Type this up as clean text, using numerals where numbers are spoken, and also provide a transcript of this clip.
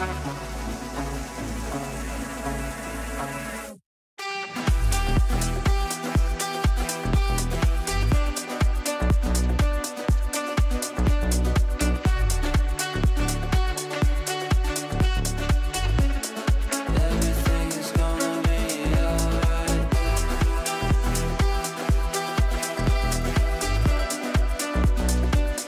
(no speech)